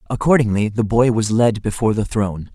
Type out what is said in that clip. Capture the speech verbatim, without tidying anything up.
Accordingly, the boy was led before the throne.